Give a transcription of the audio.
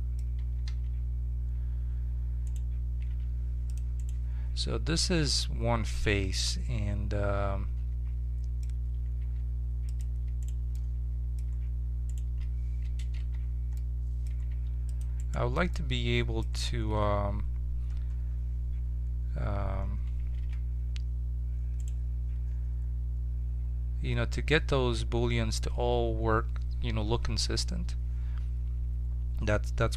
So this is one face, and I would like to be able to you know, to get those booleans to all work, you know, look consistent. That's